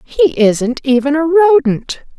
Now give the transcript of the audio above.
He isn't even a rodent.